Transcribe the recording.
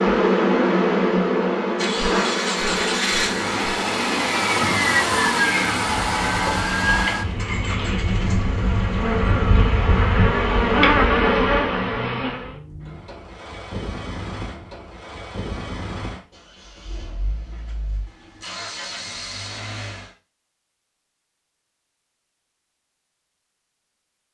(no speech)